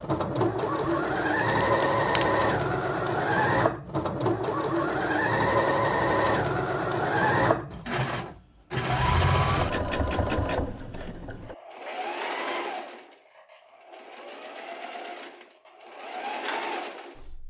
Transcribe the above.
(no speech)